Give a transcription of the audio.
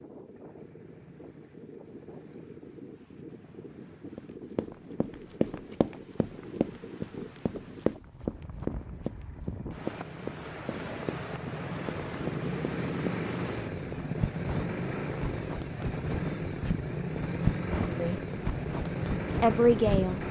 Every gale